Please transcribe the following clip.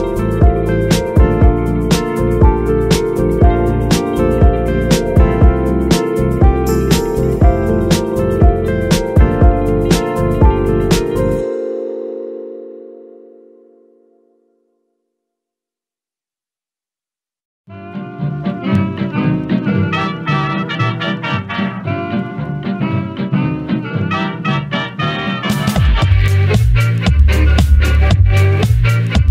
(no speech)